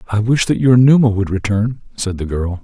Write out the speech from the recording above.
"I wish that your Numa would return," said the girl.